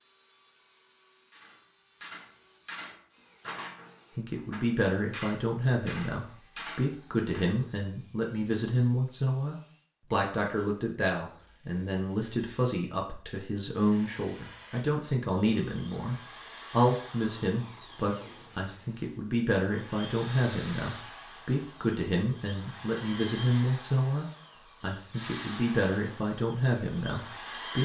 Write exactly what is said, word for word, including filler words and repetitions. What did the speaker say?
I think it would be better if I don't have him now. Be good to him, and let me visit him once in a while." Black Doctor looked at Dal, and then lifted Fuzzy up to his own shoulder. "I don't think I'll need him anymore. I'll miss him, but I think it would be better if I don't have him now. Be good to him, and let me visit him once in a while." "I think it would be better if I don't have him now. Be